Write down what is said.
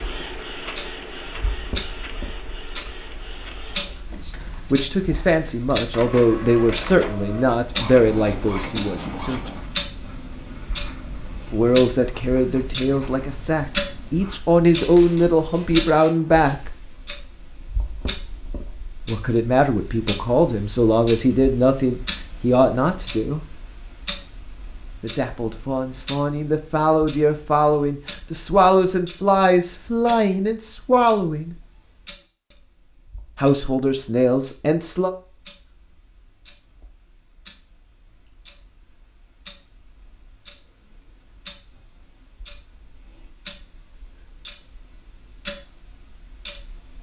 which took his fancy much, although they were certainly not very like those he was in search of. Squirrels that carried their tails like a sack, each on his own little humpy brown back. What could it matter what people called him, so long as he did nothing he ought not to do? The dappled fawns fawning, the fallow deer following, the swallows and flies flying and swallowing, householder snails and slugs.